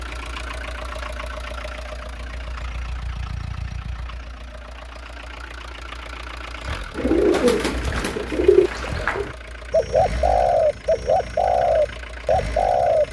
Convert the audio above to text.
(no speech)